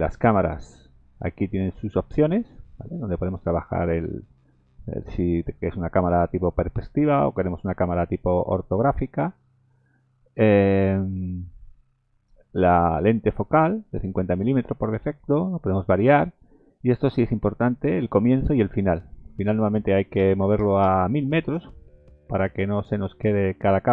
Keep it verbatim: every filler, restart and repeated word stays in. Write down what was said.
Las cámaras aquí tienen sus opciones, ¿vale? Donde podemos trabajar el, el si es una cámara tipo perspectiva o queremos una cámara tipo ortográfica. Eh, la lente focal de cincuenta milímetros por defecto, lo podemos variar. Y esto sí es importante, el comienzo y el final. Al final nuevamente hay que moverlo a mil metros para que no se nos quede cada cámara.